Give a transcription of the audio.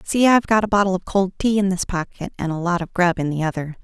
See, I've got a bottle of cold tea in this pocket and a lot of grub in the other.